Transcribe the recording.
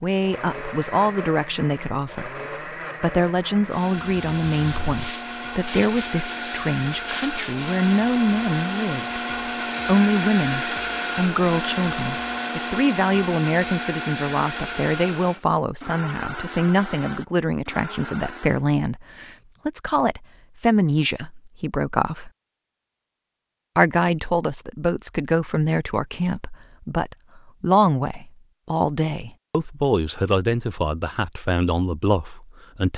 Way up was all the direction they could offer. But their legends all agreed on the main point, that there was this strange country where no men lived, only women and girl children. If 3 valuable American citizens are lost up there, they will follow somehow, to say nothing of the glittering attractions of that fair land. Let's call it Feminesia, he broke off. Our guide told us that boats could go from there to our camp, but long way, all day. Both boys had identified the hat found on the bluff, and